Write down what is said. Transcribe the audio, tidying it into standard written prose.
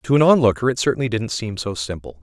To an onlooker, it certainly didn't seem so simple.